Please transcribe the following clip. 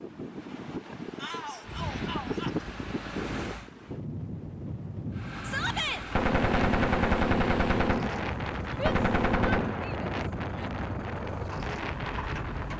Ow! Ow! Ow! Ow! Stop it! Yes, I believe it.